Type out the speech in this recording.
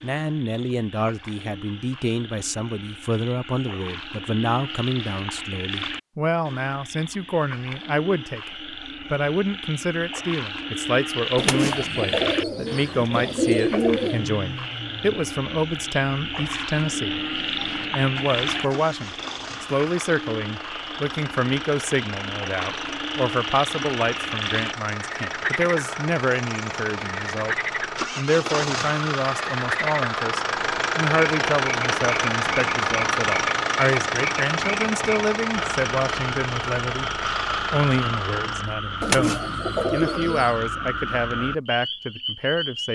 Nan, Nellie, and Dorothy had been detained by somebody further up on the road, but were now coming down slowly. Well, now, since you cornered me, I would take it, but I wouldn't consider it stealing. Its lights were openly displayed, that Miko might see it and join it. It was from Obedstown, East Tennessee, and was for Washington, slowly circling, looking for Miko's signal, no doubt, or for possible lights from Grant Mine's camp. But there was never any encouraging result, and therefore he finally lost almost all interest and hardly troubled himself to inspect results at all. Are his great-grandchildren still living? Said Washington with levity. Only in the words, not in the tone. In a few hours, I could have Anita back to the comparative safety